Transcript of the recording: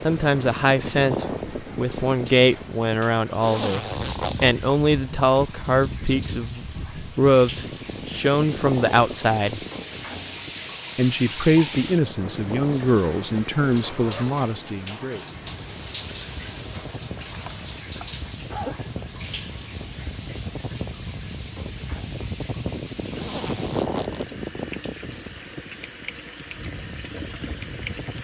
Sometimes a high fence with one gate went around all this, and only the tall carved peaks of roofs shone from the outside. And she praised the innocence of young girls in terms full of modesty and grace.